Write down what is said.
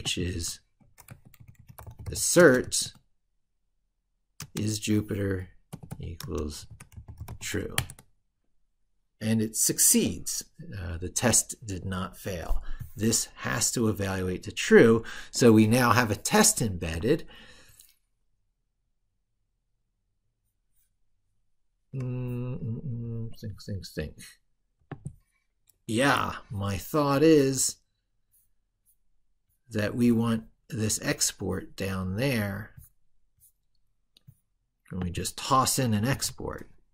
which is assert is Jupiter equals true. And it succeeds. The test did not fail. This has to evaluate to true. So we now have a test embedded. Think. Yeah, my thought is that we want this export down there. And we just toss in an export.